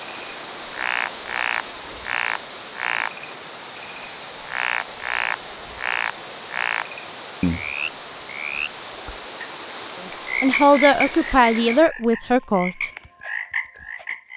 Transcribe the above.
And Hulda occupied the other with her court.